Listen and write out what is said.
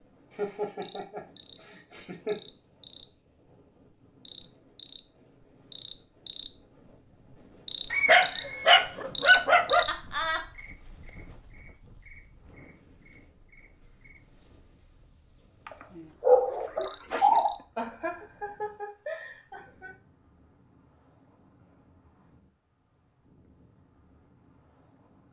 (no speech)